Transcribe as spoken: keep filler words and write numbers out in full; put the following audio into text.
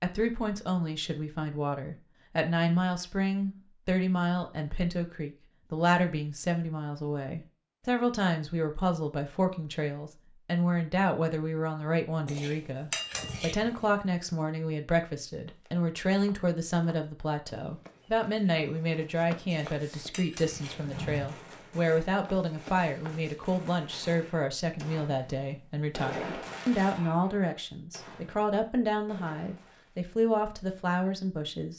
At three points only should we find water: at Nine Mile Spring, Thirty Mile, and Pinto Creek, the latter being seventy miles away. Several times we were puzzled by forking trails, and were in doubt whether we were on the right one to Eureka. By ten o'clock next morning we had breakfasted, and were trailing toward the summit of the plateau. About midnight we made a dry camp at a discreet distance from the trail, where, without building a fire, we made a cold lunch served for our second meal that day, and retired. They out in all directions. They crawled up and down the hide. They flew off to the flowers and bushes.